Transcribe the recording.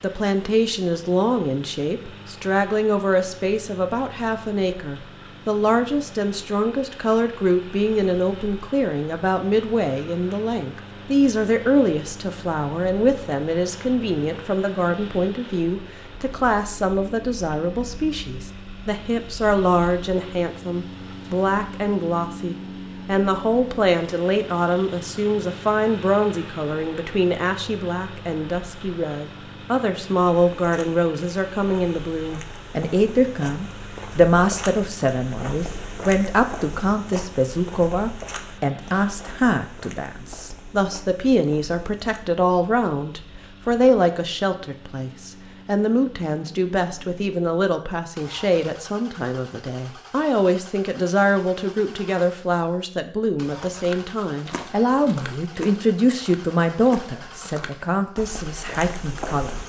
The plantation is long in shape, straggling over a space of about half an acre, the largest and strongest colored group being in an open clearing about midway in the length. These are the earliest to flower, and with them it is convenient from the garden point of view to class some of the desirable species. The hips are large and handsome, black and glossy, and the whole plant in late autumn assumes a fine bronzy coloring between ashy black and dusky red. Other small old garden roses are coming into bloom. And Aderkan, the master of ceremonies, went up to Countess Bezúkhova and asked her to dance. Thus the peonies are protected all round, for they like a sheltered place, and the mutans do best with even a little passing shade at some time of the day. I always think it desirable to group together flowers that bloom at the same time. "Allow me to introduce you to my daughter," said the Countess with heightened color.